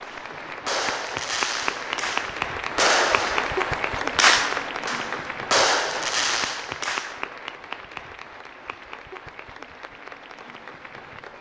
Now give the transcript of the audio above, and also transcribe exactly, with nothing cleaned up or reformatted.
(no speech)